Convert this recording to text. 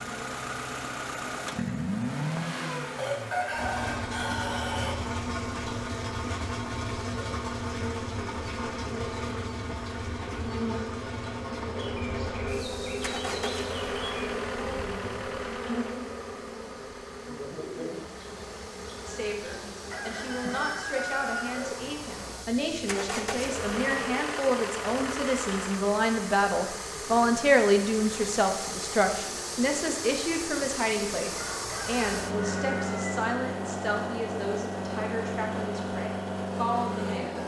And he will not stretch out a hand to aid him. A nation which can place a mere handful of its own citizens in the line of battle voluntarily dooms herself to destruction. Nessus issued from his hiding place, and, with steps as silent and stealthy as those of a tiger tracking his prey, followed the man.